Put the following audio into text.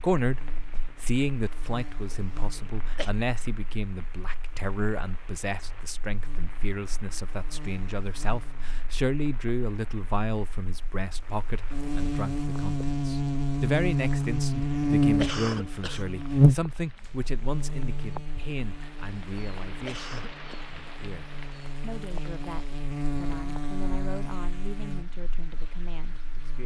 Cornered, seeing that flight was impossible unless he became the Black Terror and possessed the strength and fearlessness of that strange other self, Shirley drew a little vial from his breast pocket and drank the contents. The very next instant there came a groan from Shirley, something which at once indicated pain and realization and fear. "No danger of that," said I, and then I rode on, leaving him to return to the command.